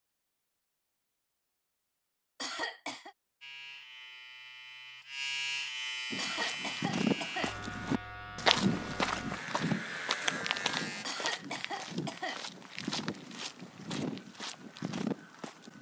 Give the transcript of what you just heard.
(no speech)